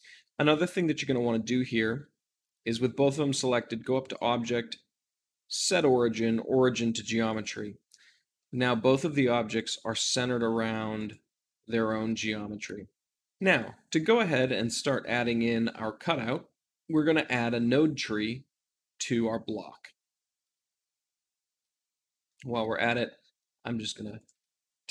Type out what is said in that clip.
Another thing that you're going to want to do here is, with both of them selected, go up to Object, Set Origin, Origin to Geometry. Now both of the objects are centered around their own geometry. Now, to go ahead and start adding in our cutout, we're going to add a node tree to our block. While we're at it, I'm just going to